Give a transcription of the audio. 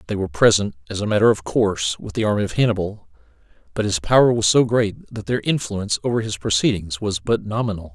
They were present, as a matter of course, with the army of Hannibal, but his power was so great that their influence over his proceedings was but nominal.